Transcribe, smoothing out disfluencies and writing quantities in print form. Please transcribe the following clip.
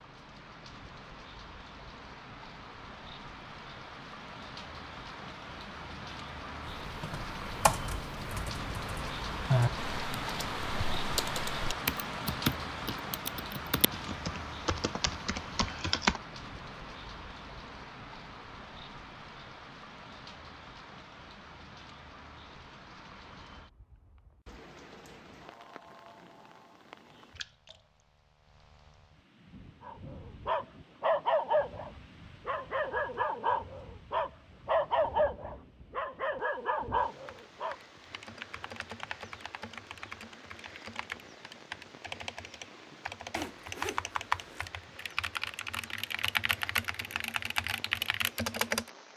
(no speech)